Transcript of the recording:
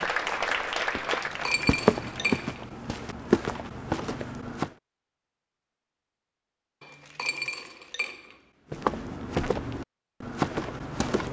(no speech)